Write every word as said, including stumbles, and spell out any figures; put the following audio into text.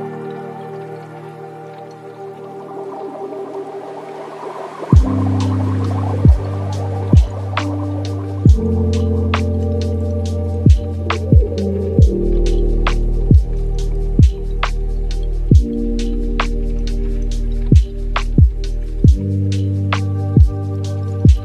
(no speech)